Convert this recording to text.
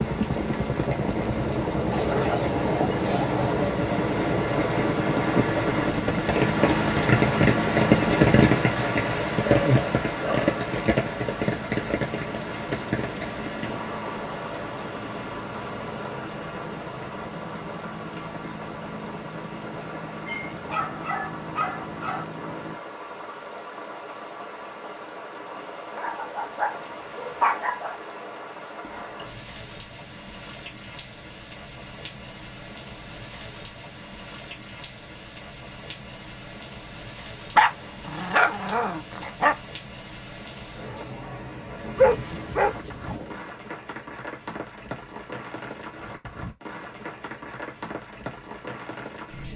(no speech)